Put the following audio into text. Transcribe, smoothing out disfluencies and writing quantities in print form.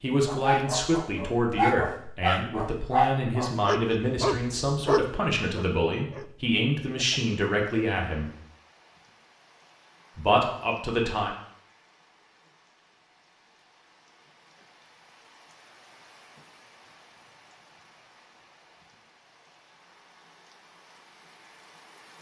He was gliding swiftly toward the earth, and, with the plan in his mind of administering some sort of punishment to the bully, he aimed the machine directly at him. But up to the time...